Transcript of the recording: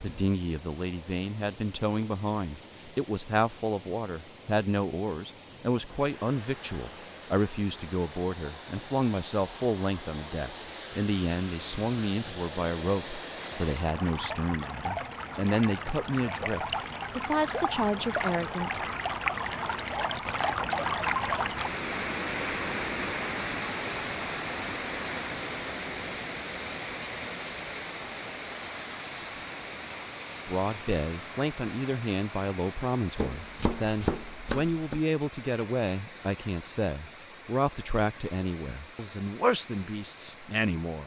The dinghy of the Lady Vain had been towing behind. It was half full of water, had no oars, and was quite unvictualled. I refused to go aboard her, and flung myself full length on the deck. In the end they swung me into her by a rope, for they had no stern ladder, and then they cut me adrift. Besides the charge of arrogance, Broad Bay, flanked on either hand by a low promontory. Then, when you will be able to get away, I can't say. We're off the track to anywhere. And worse than beasts anymore.